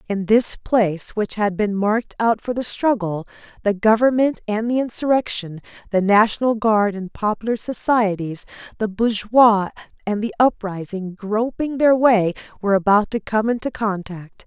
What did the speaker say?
In this place, which had been marked out for the struggle, the government and the insurrection, the National Guard and popular societies, the bourgeois and the uprising, groping their way, were about to come into contact.